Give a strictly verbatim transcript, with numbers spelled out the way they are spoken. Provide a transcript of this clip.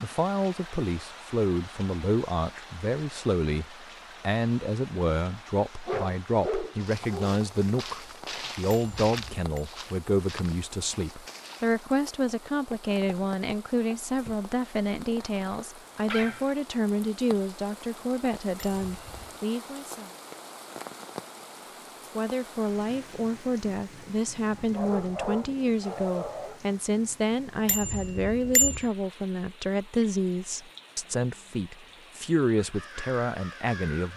The files of police flowed from the low arch very slowly, and, as it were, drop by drop, he recognized the nook, the old dog kennel where Govicum used to sleep. The request was a complicated one, including several definite details. I therefore determined to do as Doctor Corbett had done, leave myself. Whether for life or for death, this happened more than twenty years ago, and since then I have had very little trouble from that dread disease. And feet, furious with terror and agony of